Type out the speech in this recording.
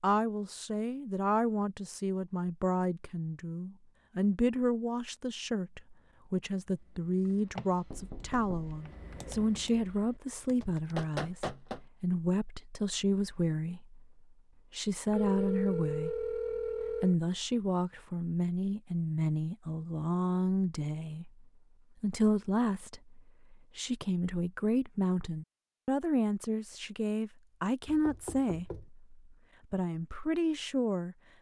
I will say that I want to see what my bride can do, and bid her wash the shirt, which has the 3 drops of tallow on it." So when she had rubbed the sleep out of her eyes, and wept till she was weary, she set out on her way, and thus she walked for many and many a long day, until at last she came into a great mountain. What other answers she gave I cannot say, but I am pretty sure